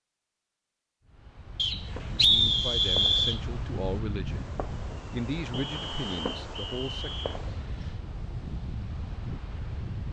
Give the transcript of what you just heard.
Deemed by them essential to all religion. In these rigid opinions, the whole section